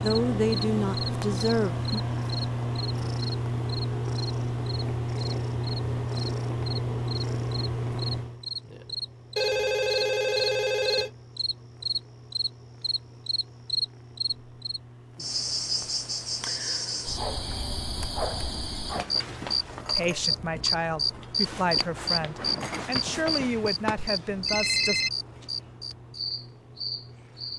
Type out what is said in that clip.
though they do not deserve. Patient, my child, replied her friend, and surely you would not have been thus